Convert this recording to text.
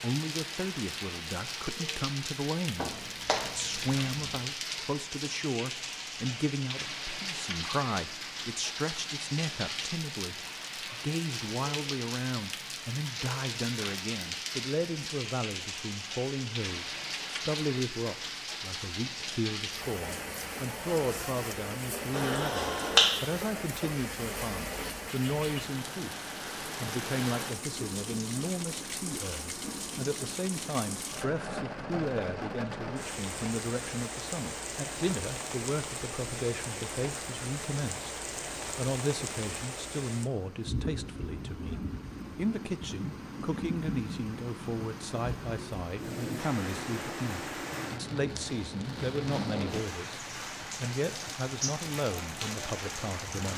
Only the 30th little duck couldn't come to the land. It swam about close to the shore, and giving out a piercing cry, it stretched its neck up timidly, gazed wildly around, and then dived under again. It led into a valley between falling hills, stubbly with rocks, like a wheat field of corn, and floored farther down with green meadow. But as I continued to advance, the noise increased, and became like the hissing of an enormous tea urn, and at the same time breaths of cool air began to reach me from the direction of the summit. At dinner, the work of the propagation of the faith was recommenced, and on this occasion still more distastefully to me. In the kitchen, cooking and eating go forward side by side, and the families sleep at night. It's late season, there were not many boarders, and yet I was not alone in the public part of the manor.